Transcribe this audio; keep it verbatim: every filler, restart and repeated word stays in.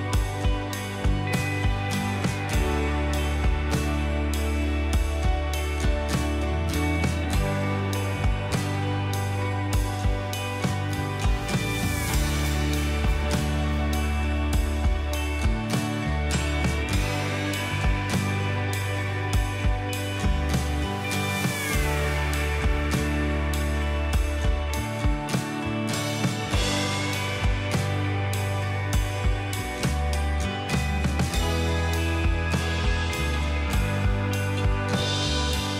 (no speech)